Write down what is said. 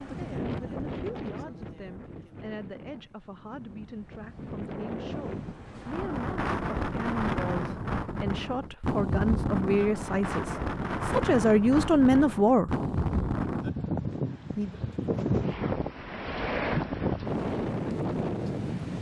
There, within a few yards of them, and at the edge of a hard-beaten track from the main show, lay a number of cannonballs and shot for guns of various sizes, such as are used on men of war.